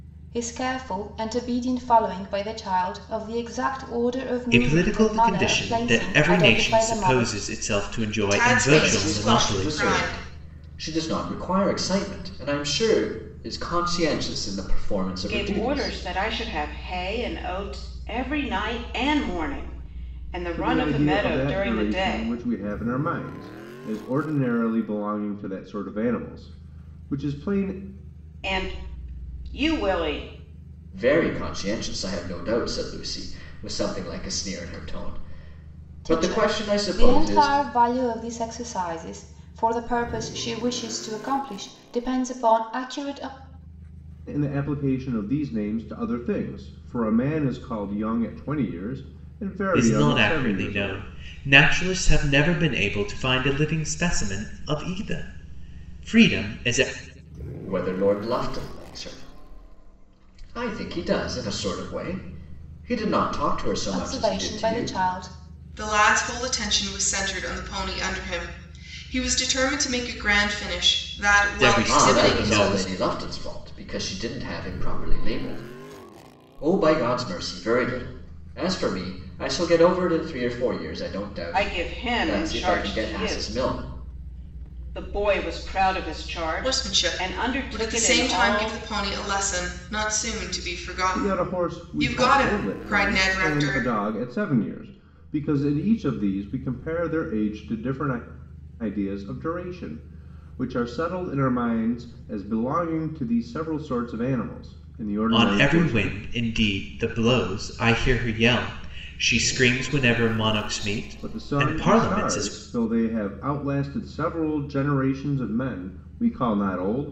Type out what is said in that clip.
His careful and obedient following by the child of the exact order of movement. A political condition that every nation supposes itself to enjoy in virtual monopoly. She does not require excitement, and I'm sure is conscientious in the performance of her duties. Gave orders that I should have hay and oats every night and morning, and the run of the meadow during the day. Which we have in our minds as ordinarily belonging to that sort of animals, which is plain. And you, Willie. Very conscientious, I have no doubt, said Lucy, with something like a sneer in her tone. But the question, I suppose, is... The entire value of these exercises, for the purpose she wishes to accomplish, depends upon accurate... in the application of these names to other things, for a man is called young at 20 years, and very young at 7 years. Is not accurately known. Naturalists have never been able to find a living specimen of either. Freedom is a... Whether Lord Lufton likes her. I think he does, in a sort of way. He did not talk to her so much as he did to you. Observation by the child. The lad's whole attention was centered on the pony under him. He was determined to make a grand finish, that while exhibiting his... That was Lady Lufton's fault, because she didn't have him properly labelled. Oh, by God's mercy, very little. As for me, I shall get over it in 3 or 4 years, I don't doubt. I give him in charge to his mill. The boy was proud of his charge, horsemanship, and undertook but at the same time give the pony a lesson, not soon to be forgotten. He had a horse. You've got him, cried Ned Rector. And a dog at 7 years, because in each of these we compare their age to different ideas of duration, which are settled in our minds as belonging to these several sorts of animals. In the ordinary on every wind, indeed, that blows, I hear her yell. She screams whenever monarchs meet, but the sun and parliaments, though they have outlasted several generations of men, we call not old.